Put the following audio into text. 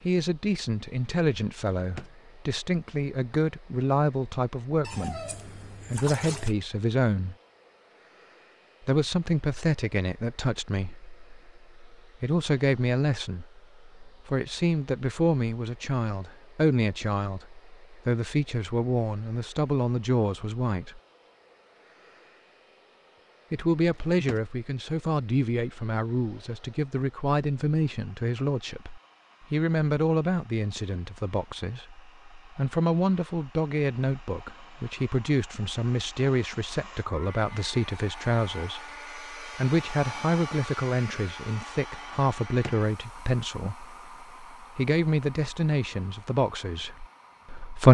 He is a decent, intelligent fellow, distinctly a good, reliable type of workman, and with a headpiece of his own. There was something pathetic in it that touched me. It also gave me a lesson, for it seemed that before me was a child, only a child, though the features were worn and the stubble on the jaws was white. It will be a pleasure if we can so far deviate from our rules as to give the required information to his lordship. He remembered all about the incident of the boxes, and from a wonderful dog-eared notebook, which he produced from some mysterious receptacle about the seat of his trousers, and which had hieroglyphical entries in thick, half-obliterated pencil, he gave me the destinations of the boxes.